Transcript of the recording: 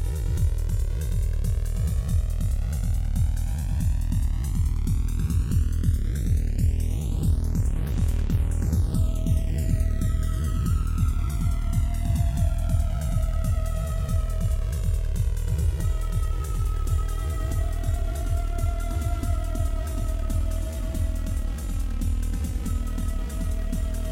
(no speech)